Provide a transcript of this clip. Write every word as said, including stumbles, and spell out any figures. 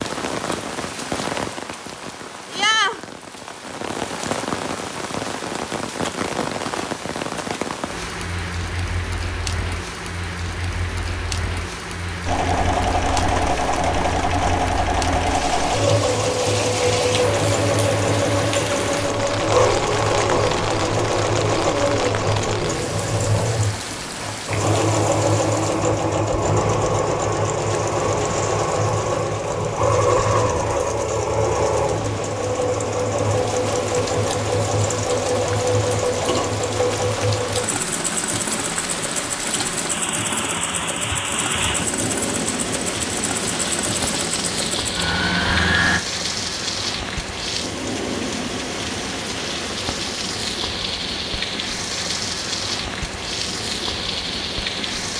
(no speech)